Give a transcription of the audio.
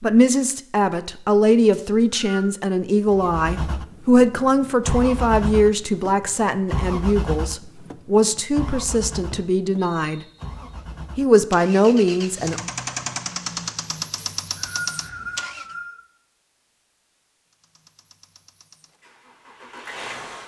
But Mrs. Abbott, a lady of 3 chins and an eagle eye, who had clung for 25 years to black satin and bugles, was too persistent to be denied. He was by no means an